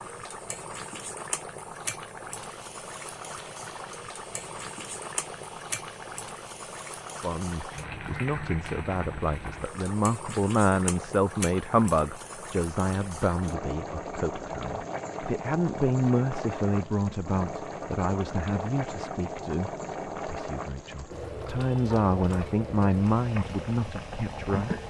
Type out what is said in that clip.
Bond was not in so bad a plight as that remarkable man and self-made humbug, Josiah Bounderby of Coketown. If it hadn't been mercifully brought about that I was to have you to speak to, pursued Rachel, times are when I think my mind would not have kept right.